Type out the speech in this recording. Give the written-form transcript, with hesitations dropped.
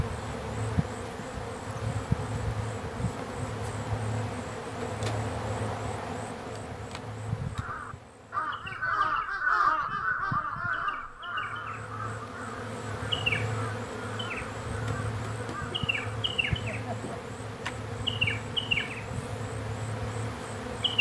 (no speech)